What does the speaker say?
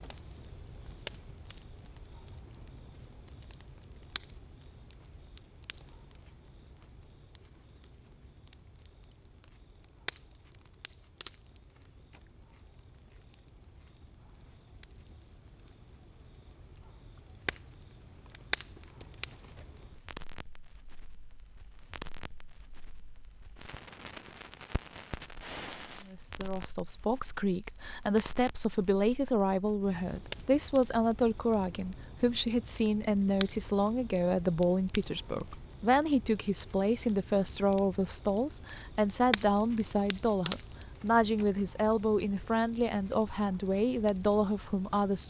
The Rostov's Box Creek, and the steps of a belated arrival were heard. This was Anatole Kuragin, whom she had seen and noticed long ago at the ball in Petersburg. Then he took his place in the first row of the stalls and sat down beside Dólokhov, nudging with his elbow in a friendly and off-hand way that Dólokhov whom others